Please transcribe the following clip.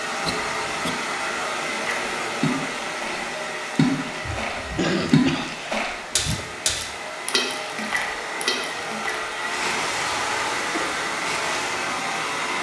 (no speech)